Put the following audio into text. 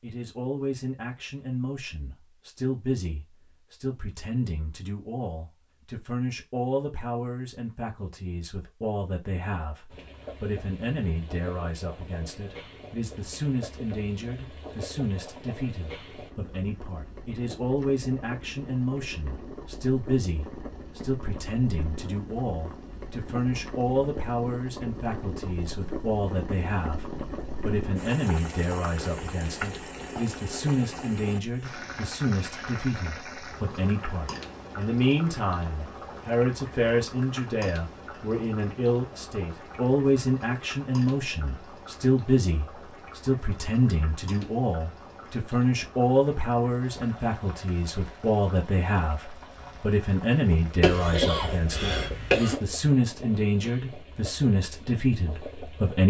It is always in action and motion, still busy, still pretending to do all, to furnish all the powers and faculties with all that they have. But if an enemy dare rise up against it, it is the soonest endangered, the soonest defeated. Of any part, it is always in action and motion, still busy, still pretending to do all, to furnish all the powers and faculties with all that they have. But if an enemy dare rise up against it, it is the soonest endangered, the soonest defeated. Of any part. In the meantime, Herod's affairs in Judea were in an ill state, always in action and motion, still busy, still pretending to do all, to furnish all the powers and faculties with all that they have. But if an enemy dare rise up against it, it is the soonest endangered, the soonest defeated. Of any